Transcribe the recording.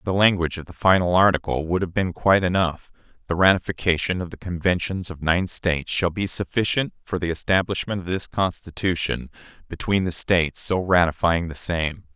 The language of the final article would have been quite enough. The ratification of the conventions of 9 states shall be sufficient for the establishment of this Constitution between the states so ratifying the same.